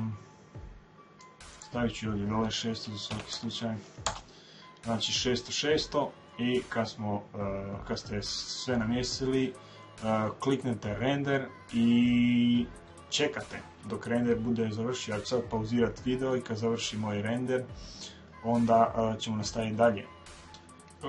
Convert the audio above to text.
stavit ću ovdje dole 600 za svaki slučaj. Znači 600 i kad ste sve namjestili, kliknete render i čekate dok render bude završio. Ja ću sad pauzirati video i kad završi moj render onda ćemo nastaviti dalje.